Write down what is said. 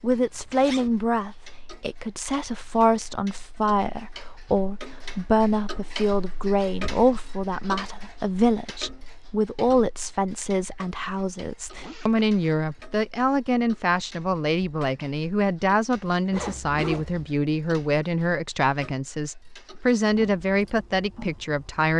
With its flaming breath, it could set a forest on fire, or burn up a field of grain, or, for that matter, a village, with all its fences and houses. Woman in Europe, the elegant and fashionable Lady Blakeney, who had dazzled London society with her beauty, her wit, and her extravagances, presented a very pathetic picture of tired